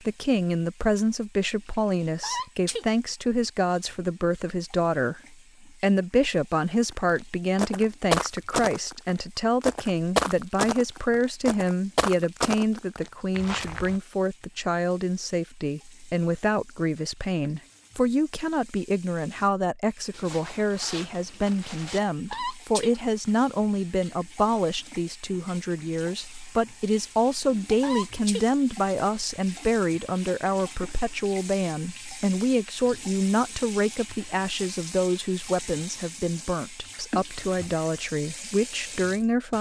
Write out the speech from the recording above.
The king, in the presence of Bishop Paulinus, gave thanks to his gods for the birth of his daughter, and the bishop, on his part, began to give thanks to Christ, and to tell the king that by his prayers to him he had obtained that the queen should bring forth the child in safety, and without grievous pain. For you cannot be ignorant how that execrable heresy has been condemned, for it has not only been abolished these 200 years, but it is also daily condemned by us and buried under our perpetual ban. And we exhort you not to rake up the ashes of those whose weapons have been burnt up to idolatry, which, during their